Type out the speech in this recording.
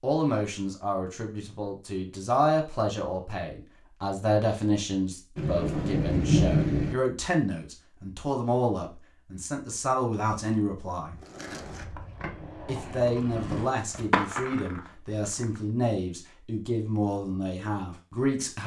All emotions are attributable to desire, pleasure or pain, as their definitions above given show. He wrote 10 notes and tore them all up and sent the saddle without any reply. If they nevertheless give you freedom, they are simply knaves who give more than they have. Greeks